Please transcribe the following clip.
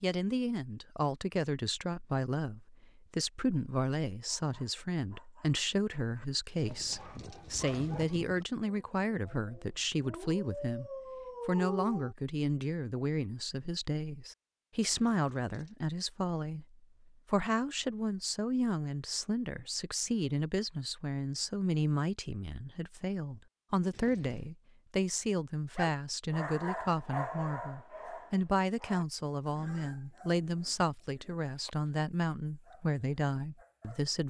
Yet in the end, altogether distraught by love, this prudent varlet sought his friend, and showed her his case, saying that he urgently required of her that she would flee with him, for no longer could he endure the weariness of his days. He smiled rather at his folly, for how should one so young and slender succeed in a business wherein so many mighty men had failed? On the third day they sealed them fast in a goodly coffin of marble, and by the counsel of all men laid them softly to rest on that mountain where they died. This